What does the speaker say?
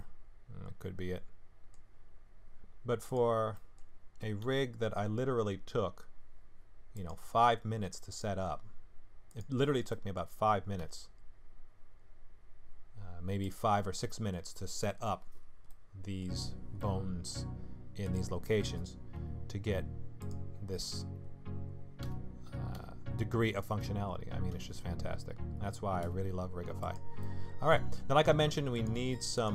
That could be it. But for a rig that I literally took, 5 minutes to set up, it literally took me about 5 minutes, maybe 5 or 6 minutes to set up these bones in these locations to get this degree of functionality. I mean, it's just fantastic. That's why I really love Rigify. All right, now like I mentioned, we need some